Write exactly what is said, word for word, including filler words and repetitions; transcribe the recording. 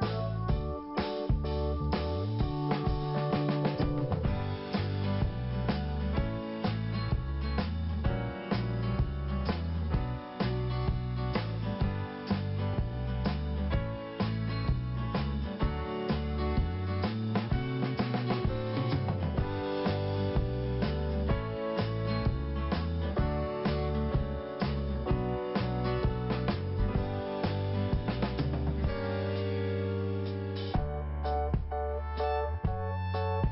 (no speech)